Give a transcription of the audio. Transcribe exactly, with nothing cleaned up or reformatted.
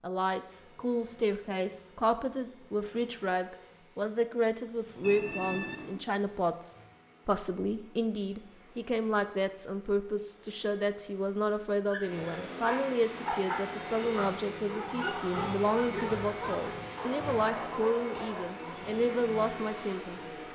A light, cool staircase, carpeted with rich rugs, was decorated with rare plants in china pots. Possibly, indeed, he came like that on purpose to show that he was not afraid of anyone. Finally it appeared that the stolen object was a teaspoon belonging to the Vauxhall. I never liked poor little Eden, and never lost my temper.